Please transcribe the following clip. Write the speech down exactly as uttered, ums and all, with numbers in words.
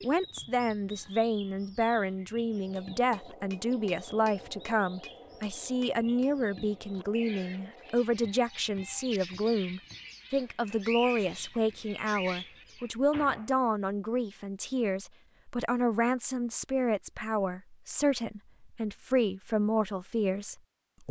Whence then this vain and barren dreaming of death and dubious life to come? I see a nearer beacon gleaming over dejection's sea of gloom. Think of the glorious waking hour, which will not dawn on grief and tears, but on a ransomed spirit's power, certain and free from mortal fears.